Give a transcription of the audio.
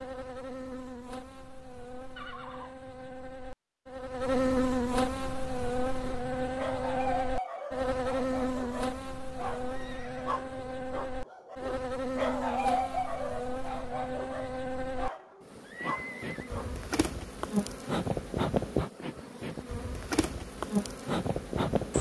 (no speech)